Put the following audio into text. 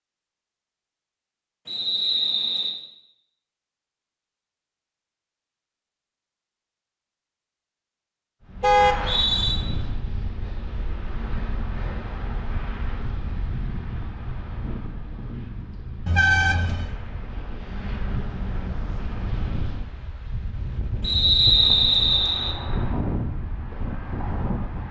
(no speech)